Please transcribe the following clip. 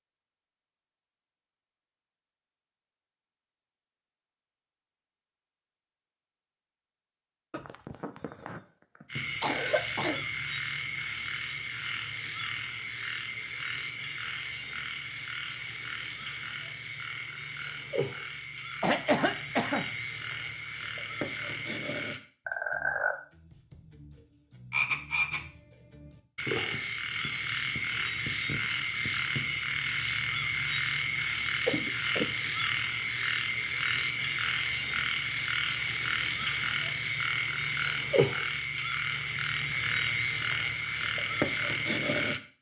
(no speech)